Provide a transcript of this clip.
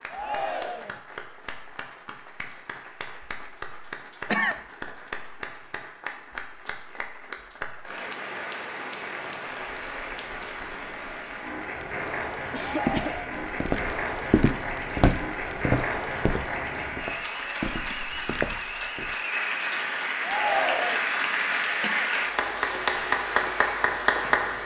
(no speech)